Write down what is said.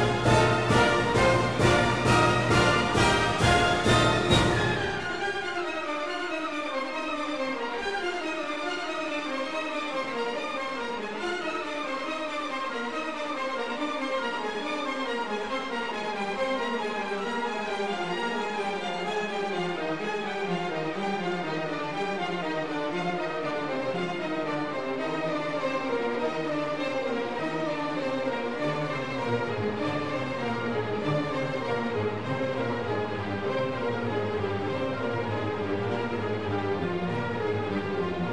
(no speech)